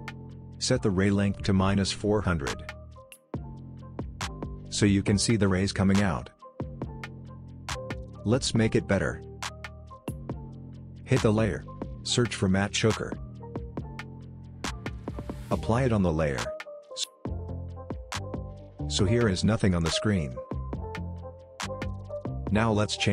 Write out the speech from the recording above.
Set the ray length to -400. So you can see the rays coming out. Let's make it better. Hit the layer. Search for matte choker. Apply it on the layer. So here is nothing on the screen. Now let's change